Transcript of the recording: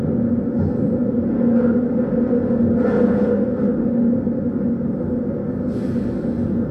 (no speech)